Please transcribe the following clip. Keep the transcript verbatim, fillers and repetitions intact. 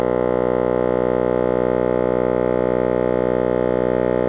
(no speech)